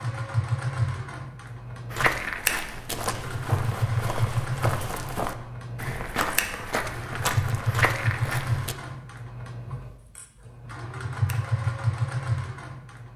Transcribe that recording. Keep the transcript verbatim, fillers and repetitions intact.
(no speech)